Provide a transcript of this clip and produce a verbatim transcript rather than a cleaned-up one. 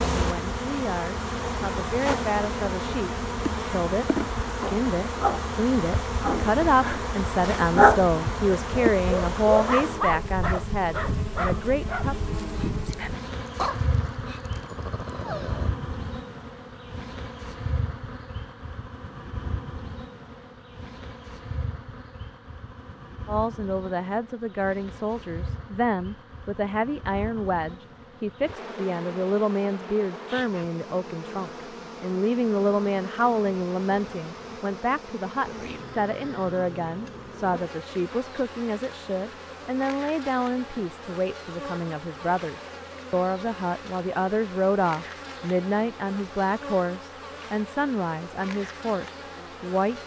went into the yard, caught the very fattest of the sheep, killed it, skinned it, cleaned it, cut it up, and set it on the stove. He was carrying a whole haystack on his head and a great cup. And over the heads of the guarding soldiers. Then, with a heavy iron wedge, he fixed the end of the little man's beard firmly in the oaken trunk, and leaving the little man howling and lamenting, went back to the hut, set it in order again, saw that the sheep was cooking as it should, and then lay down in peace to wait for the coming of his brothers. Door of the hut while the others rode off, midnight on his black horse, and sunrise on his horse, white